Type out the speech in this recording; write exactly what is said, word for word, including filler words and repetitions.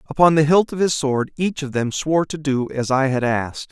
Upon the hilt of his sword each of them swore to do as I had asked.